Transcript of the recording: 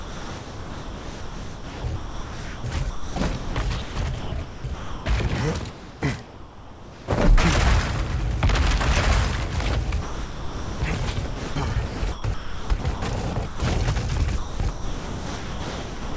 (no speech)